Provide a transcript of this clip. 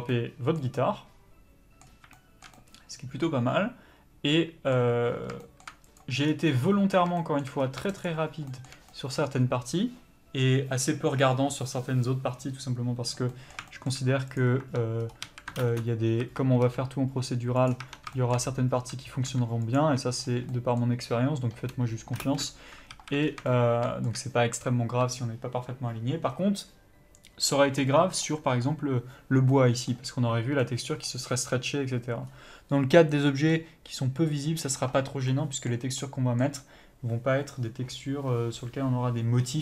votre guitare, ce qui est plutôt pas mal. Et j'ai été volontairement, encore une fois, très rapide sur certaines parties et assez peu regardant sur certaines autres parties, tout simplement parce que je considère que comme on va faire tout en procédural, il y aura certaines parties qui fonctionneront bien, et ça c'est de par mon expérience, donc faites-moi juste confiance. Et donc c'est pas extrêmement grave si on n'est pas parfaitement aligné. Par contre, ça aurait été grave sur par exemple le bois ici, parce qu'on aurait vu la texture qui se serait stretchée, etc. Dans le cadre des objets qui sont peu visibles, ça sera pas trop gênant, puisque les textures qu'on va mettre vont pas être des textures sur lesquelles on aura des motifs